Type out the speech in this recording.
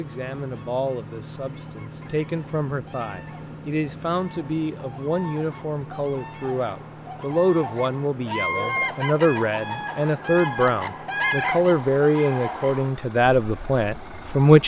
examine a ball of this substance taken from her thigh, it is found to be of one uniform colour throughout. The load of one will be yellow, another red, and a third brown, the colour varying according to that of the plant from which